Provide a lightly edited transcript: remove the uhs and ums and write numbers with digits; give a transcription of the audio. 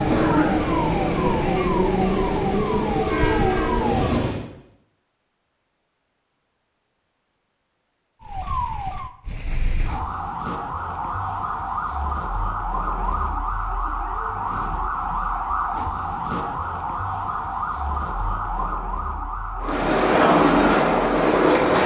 (no speech)